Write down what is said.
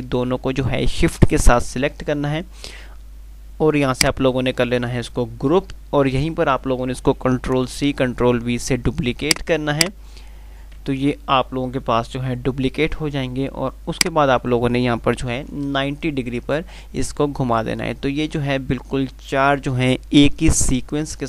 दोनों को जो है शिफ्ट के साथ सिलेक्ट करना है और यहाँ से आप लोगों ने कर लेना है इसको ग्रुप, और यहीं पर आप लोगों ने इसको Ctrl+C Ctrl+V से डुप्लीकेट करना है। तो ये आप लोगों के पास जो है डुप्लीकेट हो जाएंगे और उसके बाद आप लोगों ने यहाँ पर जो है 90 डिग्री पर इसको घुमा देना है। तो ये जो है बिल्कुल 4 जो हैं एक ही सीक्वेंस के